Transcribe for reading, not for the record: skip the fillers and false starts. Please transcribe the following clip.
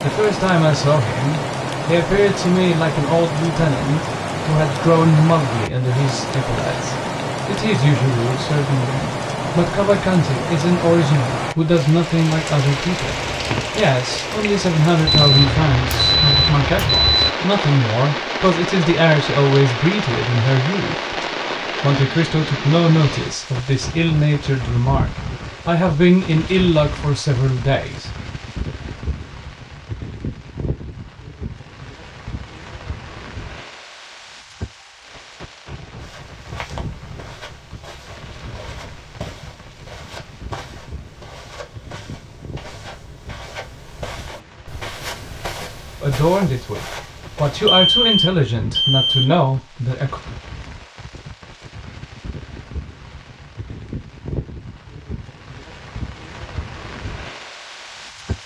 The first time I saw him, he appeared to me like an old lieutenant who had grown muggy under his epaulets. It is usual, certainly, but Cavalcanti is an original who does nothing like other people. Yes, only 700,000 francs out of my cash box. Nothing more, because it is the air she always breathed with in her youth. Monte Cristo took no notice of this ill-natured remark. I have been in ill luck for several days. Adorned it with, but you are too intelligent not to know that